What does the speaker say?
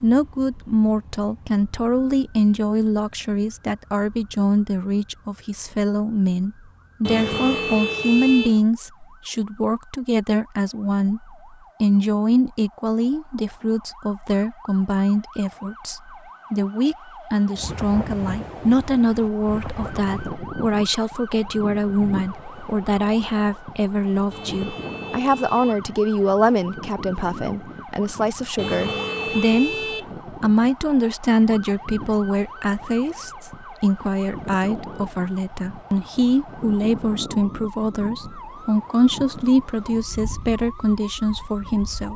No good mortal can thoroughly enjoy luxuries that are beyond the reach of his fellow men. Therefore all human beings should work together as one, enjoying equally the fruits of their combined efforts, the weak and the strong alike. Not another word of that, or I shall forget you are a woman, or that I have ever loved you. I have the honor to give you a lemon, Captain Puffin, and a slice of sugar. Then, am I to understand that your people were atheists? Inquired I of Arletta. And he who labors to improve others unconsciously produces better conditions for himself.